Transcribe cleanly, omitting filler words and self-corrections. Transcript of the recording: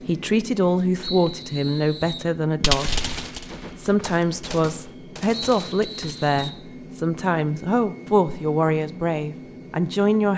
He treated all who thwarted him no better than a dog. Sometimes 'twas, "Heads off, lictors there!" Sometimes, "Ho, forth, your warriors brave, and join your